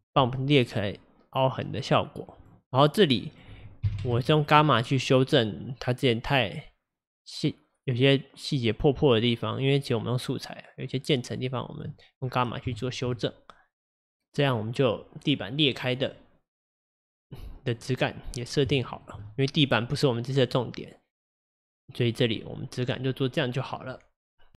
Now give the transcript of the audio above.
帮我们裂开凹痕的效果。然后这里我是用伽马去修正它之前有些细节破的地方，因为其实我们用素材，有些渐层的地方我们用伽马去做修正，这样我们就地板裂开的质感也设定好了。因为地板不是我们这次的重点，所以这里我们质感就做这样就好了。